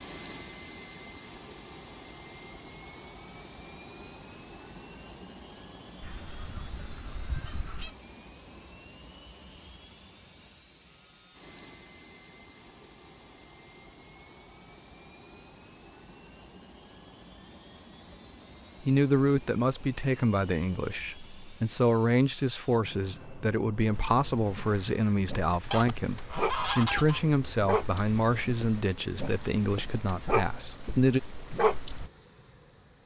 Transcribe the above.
He knew the route that must be taken by the English, and so arranged his forces that it would be impossible for his enemies to outflank him, entrenching himself behind marshes and ditches that the English could not pass.